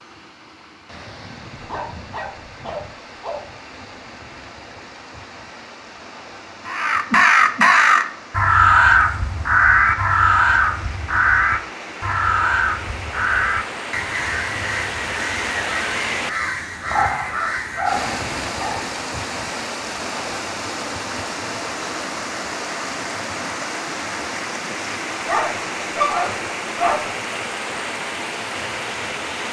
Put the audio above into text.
(no speech)